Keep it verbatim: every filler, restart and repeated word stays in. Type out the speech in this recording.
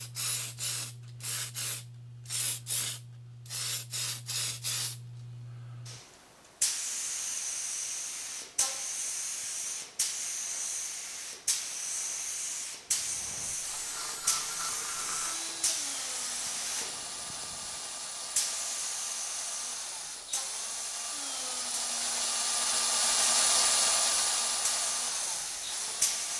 (no speech)